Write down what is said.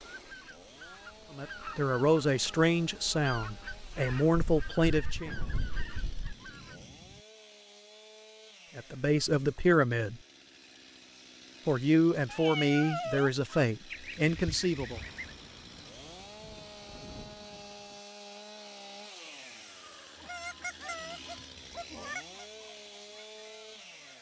There arose a strange sound, a mournful, plaintive chant. At the base of the pyramid, for you and for me, there is a fate, inconceivable.